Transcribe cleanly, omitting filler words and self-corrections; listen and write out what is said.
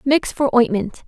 Mix for ointment.